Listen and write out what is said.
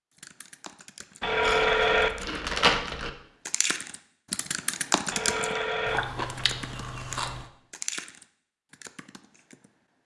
(no speech)